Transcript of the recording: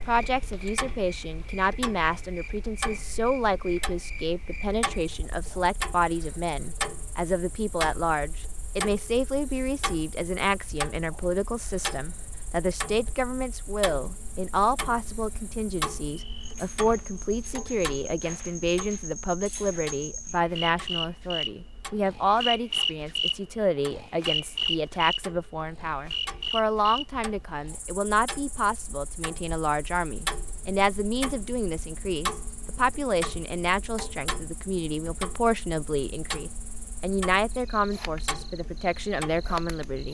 Projects of usurpation cannot be masked under pretenses so likely to escape the penetration of select bodies of men, as of the people at large. It may safely be received as an axiom in our political system that the state governments will, in all possible contingencies, afford complete security against invasions of the public liberty by the national authority. We have already experienced its utility against the attacks of a foreign power. For a long time to come, it will not be possible to maintain a large army, and as the means of doing this increase, the population and natural strength of the community will proportionably increase, and unite their common forces for the protection of their common liberty.